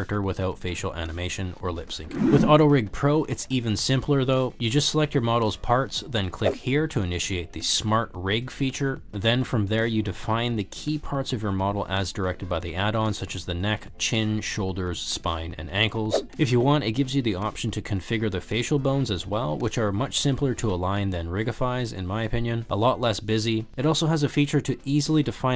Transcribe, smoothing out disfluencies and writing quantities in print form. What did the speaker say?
without facial animation or lip sync. With AutoRig Pro, it's even simpler though. You just select your model's parts, then click here to initiate the Smart Rig feature. Then from there, you define the key parts of your model as directed by the add-on, such as the neck, chin, shoulders, spine, and ankles. If you want, it gives you the option to configure the facial bones as well, which are much simpler to align than Rigify's, in my opinion. A lot less busy. It also has a feature to easily define